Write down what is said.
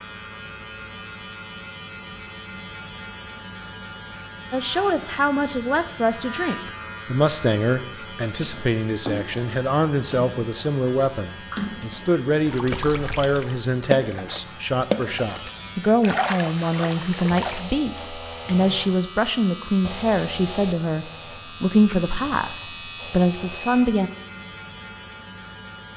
Show us how much is left for us to drink. The mustanger, anticipating this action, had armed himself with a similar weapon and stood ready to return the fire of his antagonist, shot for shot. The girl went home wondering who the knight could be, and as she was brushing the queen's hair, she said to her, "Looking for the path." But as the sun began